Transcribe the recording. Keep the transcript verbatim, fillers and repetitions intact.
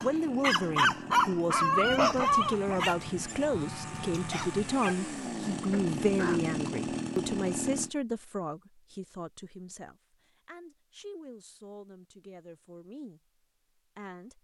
When the Wolverine, who was very particular about his clothes, came to put it on, he grew very angry. To my sister the frog, he thought to himself, and she will sew them together for me. And